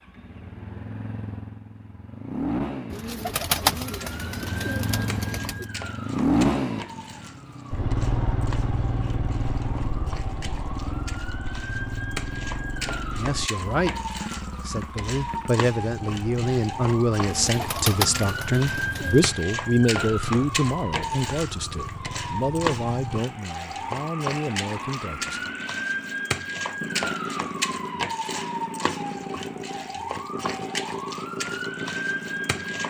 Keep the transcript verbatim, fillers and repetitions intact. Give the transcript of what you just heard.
Yes, you're right, said Billy, but evidently yielding an unwilling assent to this doctrine. Bristol we may go through tomorrow in Garchester. Mother of I don't know how many American Garchester.